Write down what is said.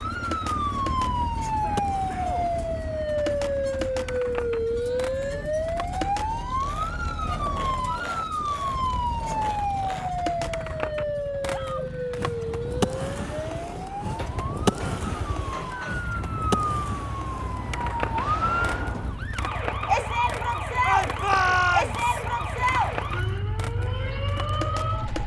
(no speech)